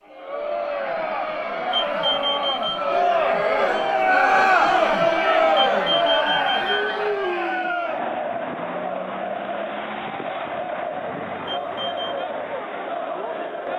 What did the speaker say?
(no speech)